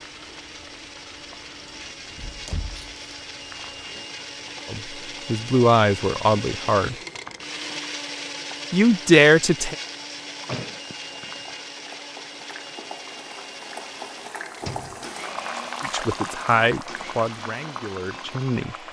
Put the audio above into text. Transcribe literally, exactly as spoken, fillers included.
His blue eyes were oddly hard. You dare to take... with its high quadrangular chimney.